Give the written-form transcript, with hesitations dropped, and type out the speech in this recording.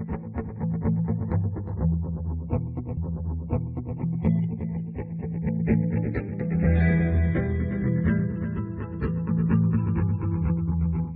(no speech)